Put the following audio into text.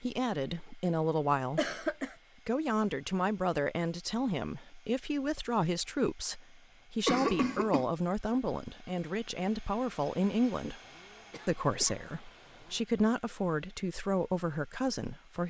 He added, in a little while, "Go yonder to my brother and tell him, if he withdraw his troops, he shall be Earl of Northumberland, and rich and powerful in England." The Corsair! She could not afford to throw over her cousin, for